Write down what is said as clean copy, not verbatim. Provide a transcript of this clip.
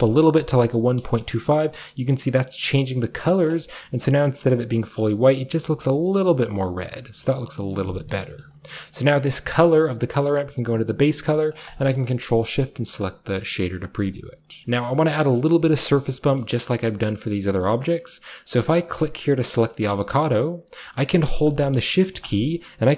a little bit to like a 1.25, you can see that's changing the colors. And so now instead of it being fully white, it just looks a little bit more red. So that looks a little bit better. So now this color of the color ramp can go into the base color, and I can Control Shift and select the shader to preview it. Now I want to add a little bit of surface bump just like I've done for these other objects. So if I click here to select the avocado, I can hold down the Shift key and I